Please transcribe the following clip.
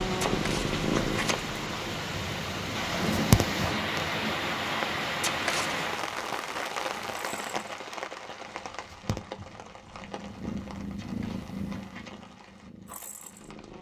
(no speech)